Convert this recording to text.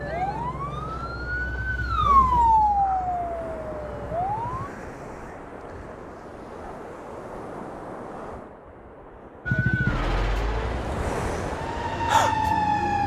(no speech)